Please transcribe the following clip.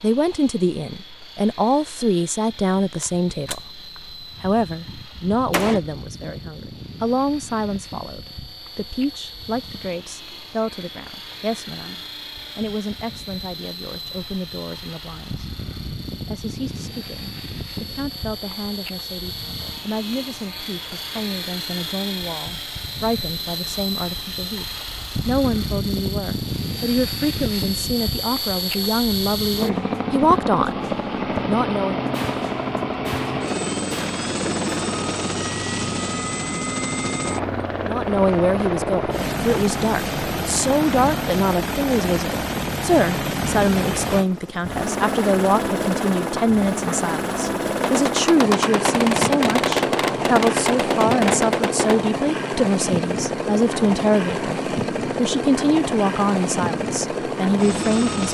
They went into the inn, and all three sat down at the same table. However, not one of them was very hungry. A long silence followed. The peach, like the grapes, fell to the ground. "Yes, madame, and it was an excellent idea of yours to open the doors and the blinds." As he ceased speaking, the Count felt the hand of Mercedes tremble. A magnificent peach was hanging against an adjoining wall, ripened by the same artificial heat. "No one told me you were, but you have frequently been seen at the opera with a young and lovely woman." He walked on, not knowing. Knowing where he was going, for it was dark, so dark that not a thing was visible. "Sir," suddenly exclaimed the Countess, after their walk had continued 10 minutes in silence, "is it true that you have seen so much, traveled so far, and suffered so deeply?" To Mercedes, as if to interrogate her, for she continued to walk on in silence, and he refrained from